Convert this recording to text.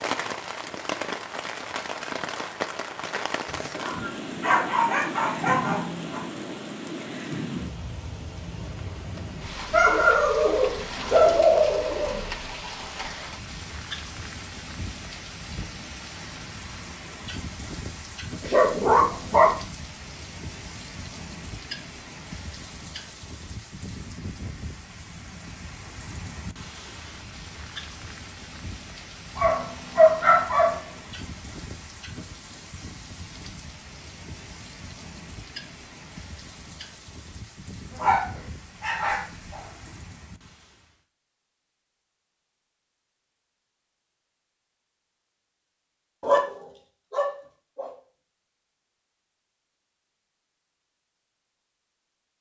(no speech)